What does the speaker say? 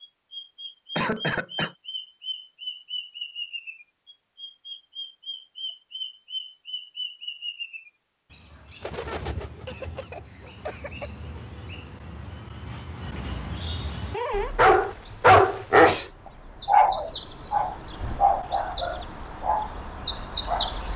(no speech)